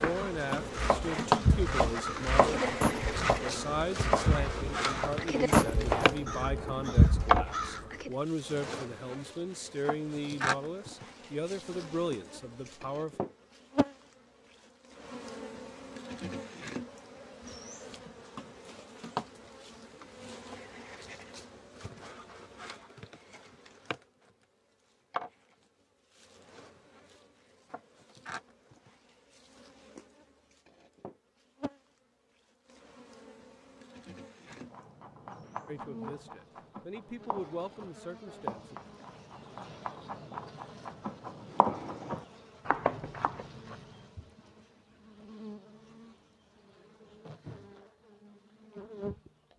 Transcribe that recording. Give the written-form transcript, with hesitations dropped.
Fore and aft stood 2 cupolas modeled, the sides slanting and partly reset with heavy biconvex glass. One reserved for the helmsman steering the Nautilus, the other for the brilliance of the powerful. To have missed it. Many people would welcome the circumstances.